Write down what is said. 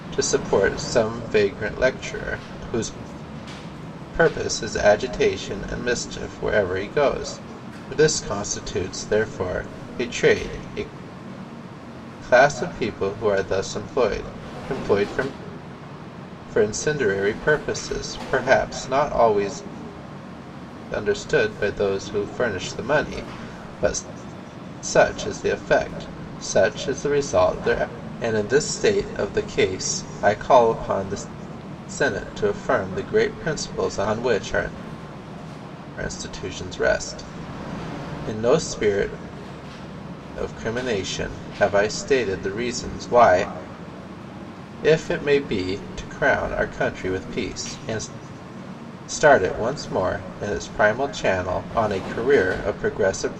to support some vagrant lecturer, whose purpose is agitation and mischief wherever he goes. This constitutes, therefore, a trade, a class of people who are thus employed for incendiary purposes, perhaps not always understood by those who furnish the money, but such is the effect, such is the result thereof. And in this state of the case, I call upon the Senate to affirm the great principles on which our institutions rest. In no spirit of crimination have I stated the reasons why, if it may be to crown our country with peace, and start it once more in its primal channel on a career of progressive